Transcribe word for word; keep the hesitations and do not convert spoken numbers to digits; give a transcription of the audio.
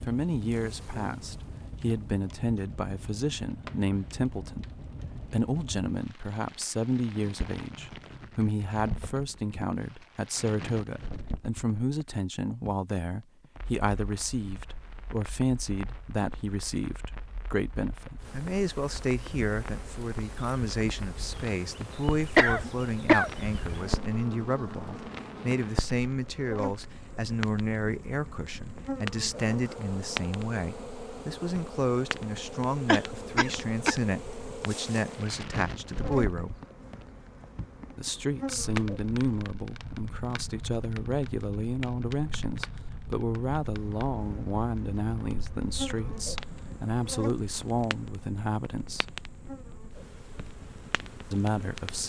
For many years past, he had been attended by a physician named Templeton, an old gentleman, perhaps seventy years of age, whom he had first encountered at Saratoga, and from whose attention, while there, he either received, or fancied that he received, great benefit. I may as well state here that for the economization of space, the buoy for floating out anchor was an India rubber ball, made of the same materials as an ordinary air cushion, and distended in the same way. This was enclosed in a strong net of three-strand sinnet, which net was attached to the buoy rope. The streets seemed innumerable and crossed each other irregularly in all directions, but were rather long, winding alleys than streets, and absolutely swarmed with inhabitants. As a matter of